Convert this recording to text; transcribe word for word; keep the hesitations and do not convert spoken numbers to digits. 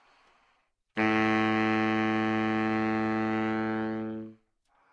(no speech)